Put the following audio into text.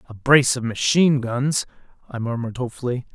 "A brace of machine guns," I murmured hopefully.